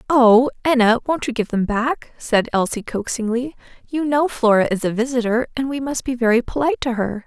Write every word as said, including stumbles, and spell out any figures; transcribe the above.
"Oh, Enna, won't you give them back?" said Elsie coaxingly. "You know Flora is a visitor, and we must be very polite to her."